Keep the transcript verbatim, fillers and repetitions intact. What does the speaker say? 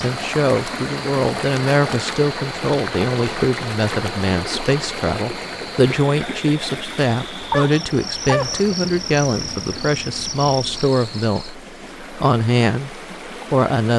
show to the world that America still controlled the only proven method of manned space travel, the Joint Chiefs of Staff voted to expend two hundred gallons of the precious small store of milk on hand for another